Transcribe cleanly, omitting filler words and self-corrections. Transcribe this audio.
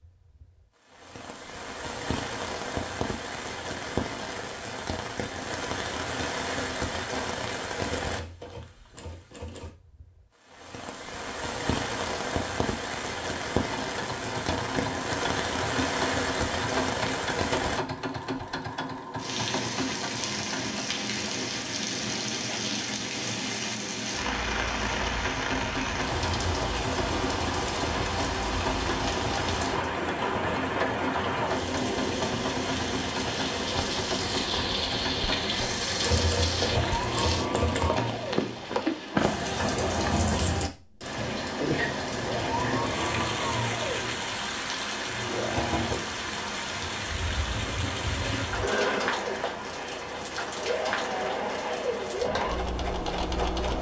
(no speech)